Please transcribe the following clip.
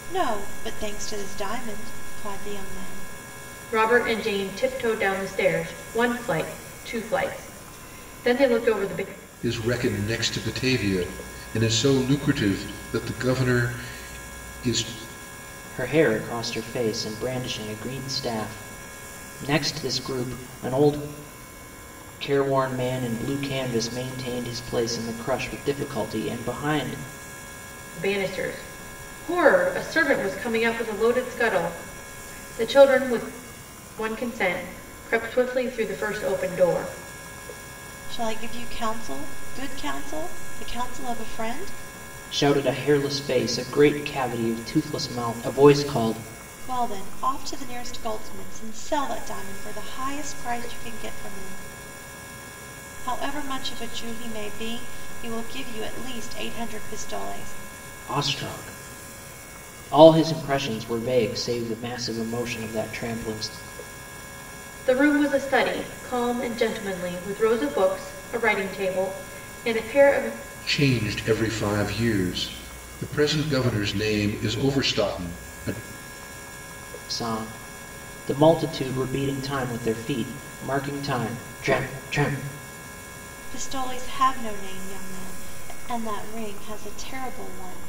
No, but thanks to this diamond, replied the young man. Robert and Jane tiptoed down the stairs, 1 flight, 2 flights. Then they looked over the big... is reckoned next to Batavia, and is so lucrative that the governor is... Her hair across her face and brandishing a green staff. Next to this group, an old, careworn man in blue canvas maintained his place in the crush with difficulty, and behind... the banisters. Horror! A servant was coming up with a loaded scuttle. The children, with one consent, crept swiftly through the first open door. Shall I give you counsel? Good counsel? The counsel of a friend? Shouted a hairless face, a great cavity of toothless mouth. A voice called, Well then, off to the nearest goldsmith's and sell that diamond for the highest price you can get from him. However much of a Jew he may be, he will give you at least 800 pistoles. Awestruck. All his impressions were vague, save the massive emotion of that trampling. The room was a study, calm and gentlemanly, with rows of books, a writing table, and a pair of... Changed every 5 years. The present governor's name is Overstocken. Song. The multitude were beating time with their feet, marking time. Tramp, tramp. Pistoles have no name, young man, and that ring has a terrible one.